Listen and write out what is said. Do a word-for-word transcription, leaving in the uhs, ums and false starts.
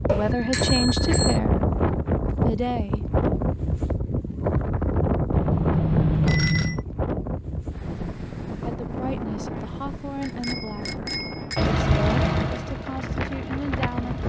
The weather had changed to fair. The day. Had the brightness of the hawthorn and the blackbird. The soil was to constitute an endowment